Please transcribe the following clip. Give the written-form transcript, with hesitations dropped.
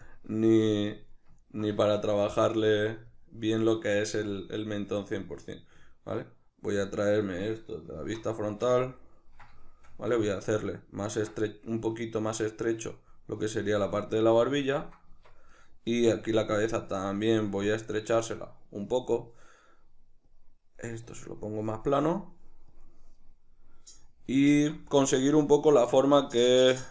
ni para trabajarle bien lo que es el mentón 100%, ¿vale? Voy a traerme esto de la vista frontal, ¿vale? Voy a hacerle un poquito más estrecho lo que sería la parte de la barbilla, y aquí la cabeza también voy a estrechársela un poco. Esto se lo pongo más plano y conseguir un poco la forma que